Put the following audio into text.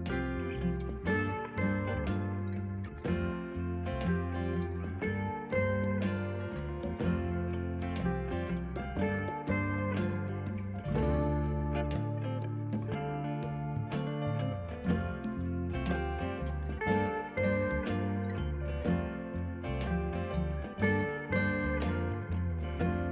(no speech)